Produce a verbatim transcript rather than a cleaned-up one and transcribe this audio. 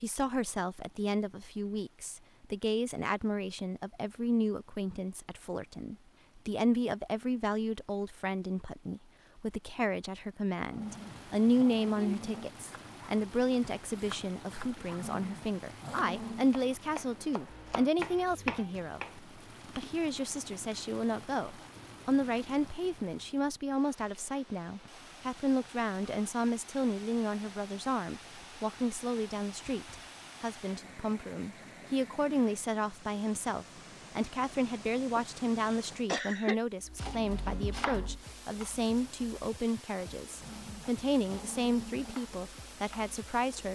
He saw herself at the end of a few weeks, the gaze and admiration of every new acquaintance at Fullerton, the envy of every valued old friend in Putney, with a carriage at her command, a new name on her tickets, and a brilliant exhibition of hoop rings on her finger. Aye, and Blaise Castle too, and anything else we can hear of. But here is your sister says she will not go. On the right-hand pavement, she must be almost out of sight now. Catherine looked round and saw Miss Tilney leaning on her brother's arm, walking slowly down the street, husband to the pump room. He accordingly set off by himself, and Catherine had barely watched him down the street when her notice was claimed by the approach of the same two open carriages, containing the same three people that had surprised her